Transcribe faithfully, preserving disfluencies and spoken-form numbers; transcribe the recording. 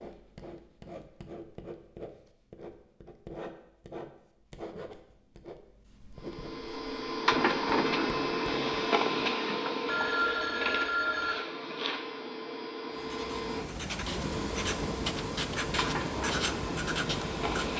(no speech)